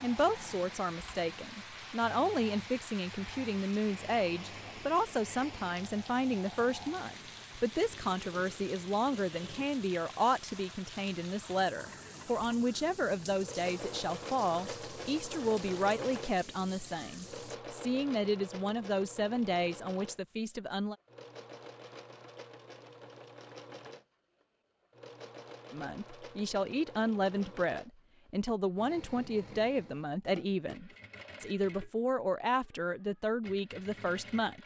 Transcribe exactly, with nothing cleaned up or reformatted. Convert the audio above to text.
and both sorts are mistaken, not only in fixing and computing the moon's age, but also sometimes in finding the first month. But this controversy is longer than can be or ought to be contained in this letter, for on whichever of those days it shall fall, Easter will be rightly kept on the same, seeing that it is one of those seven days on which the Feast of Unleavened month ye shall eat unleavened bread, until the one and twentieth day of the month at even, either before or after the third week of the first month.